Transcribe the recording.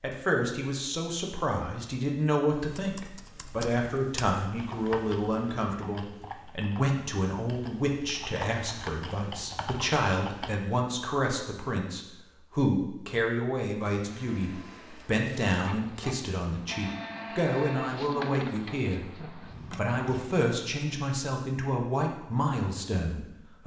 At first, he was so surprised he didn't know what to think. But after a time, he grew a little uncomfortable and went to an old witch to ask for advice. The child had once caressed the prince, who, carried away by its beauty, bent down and kissed it on the cheek. "Go, and I will await you here. But I will first change myself into a white milestone,